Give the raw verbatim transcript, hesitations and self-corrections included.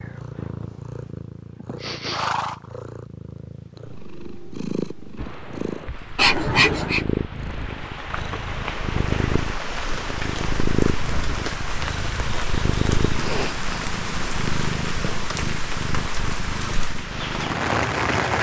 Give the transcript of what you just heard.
(no speech)